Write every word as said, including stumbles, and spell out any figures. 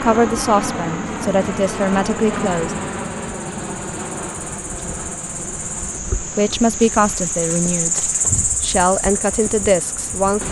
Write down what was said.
Cover the saucepan so that it is hermetically closed, which must be constantly renewed. Shell and cut into discs one